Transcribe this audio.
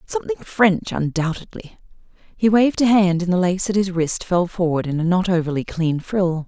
Something French, undoubtedly. He waved a hand, and the lace at his wrist fell forward in a not overly clean frill.